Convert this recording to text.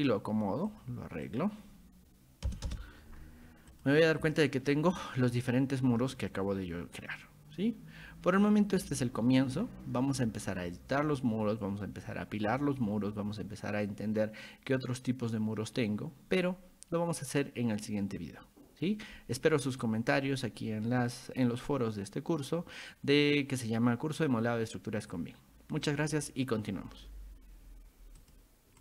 y lo acomodo, lo arreglo. Me voy a dar cuenta de que tengo los diferentes muros que acabo de yo crear, ¿sí? Por el momento este es el comienzo. Vamos a empezar a editar los muros, vamos a empezar a apilar los muros, vamos a empezar a entender qué otros tipos de muros tengo, pero lo vamos a hacer en el siguiente video, ¿sí? Espero sus comentarios aquí en los foros de este curso que se llama Curso de Modelado de Estructuras con BIM. Muchas gracias y continuamos.